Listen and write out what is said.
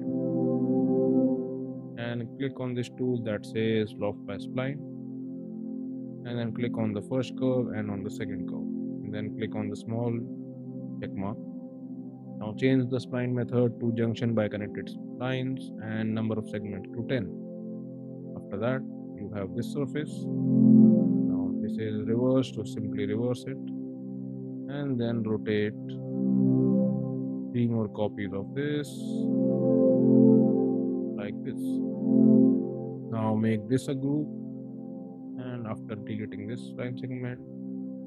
and click on this tool that says loft by spline, and then click on the first curve and on the second curve, and then click on the small check mark. Now change the spline method to junction by connected splines and number of segments to 10. After that, you have this surface. Now this is reverse, so simply reverse it and then rotate 3 more copies of this like this. Now make this a group, and after deleting this spline segment,